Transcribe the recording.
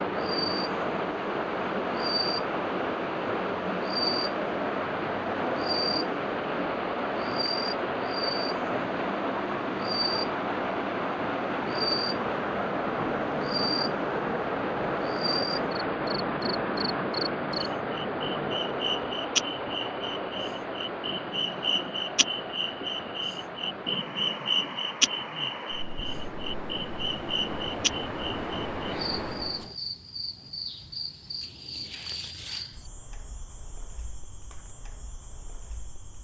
(no speech)